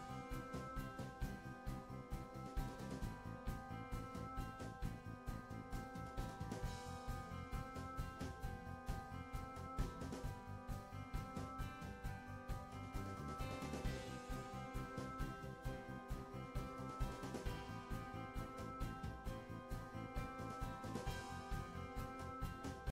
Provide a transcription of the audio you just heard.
(no speech)